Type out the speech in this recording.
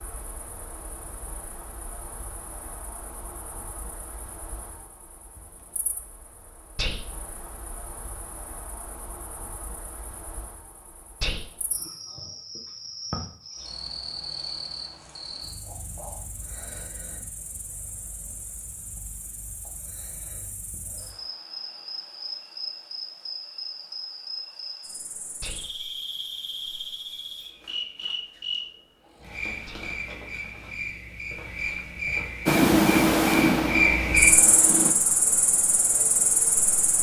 (no speech)